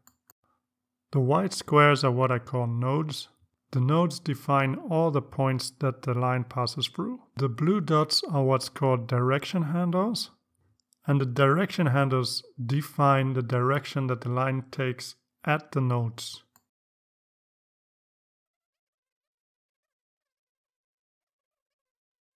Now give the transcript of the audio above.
The white squares are what I call nodes. The nodes define all the points that the line passes through. The blue dots are what's called direction handles. And the direction handles define the direction that the line takes at the nodes.